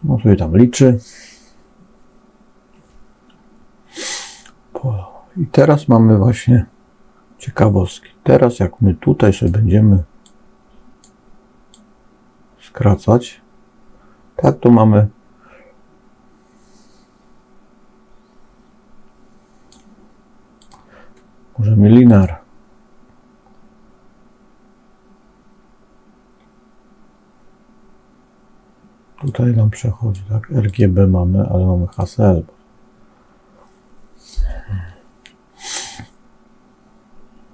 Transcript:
No sobie tam liczy. I teraz mamy właśnie ciekawostki. Teraz jak my tutaj sobie będziemy skracać, tak to mamy możemy linear. Tutaj nam przechodzi, tak? RGB mamy, ale mamy HSL.